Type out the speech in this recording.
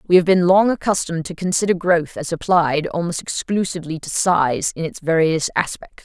We have been long accustomed to consider growth as applied almost exclusively to size in its various aspects.